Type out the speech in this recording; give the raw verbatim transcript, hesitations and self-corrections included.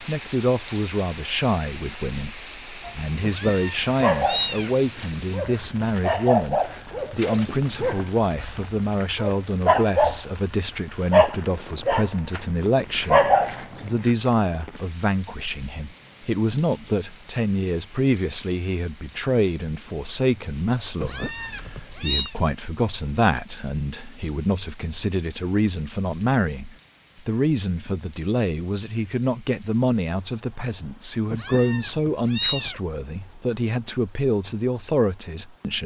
Nekudov was rather shy with women, and his very shyness awakened in this married woman, the unprincipled wife of the Marechal de Noblesse of a district where Nekudov was present at an election, the desire of vanquishing him. It was not that ten years previously he had betrayed and forsaken Maslova. He had quite forgotten that, and he would not have considered it a reason for not marrying. The reason for the delay was that he could not get the money out of the peasants who had grown so untrustworthy that he had to appeal to the authorities.